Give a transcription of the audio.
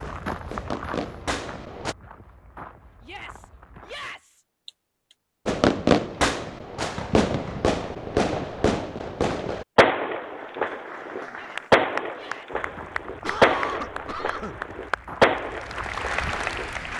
(no speech)